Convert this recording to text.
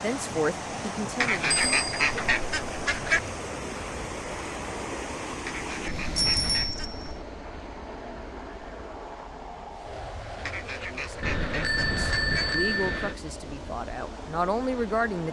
Thenceforth, he continued. Legal cruxes to be fought out, not only regarding the